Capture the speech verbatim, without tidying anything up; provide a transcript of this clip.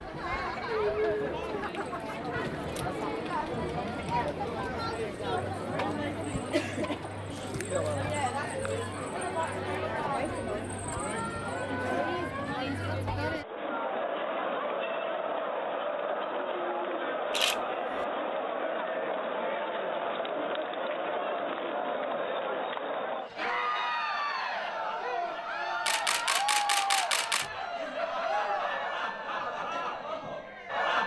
(no speech)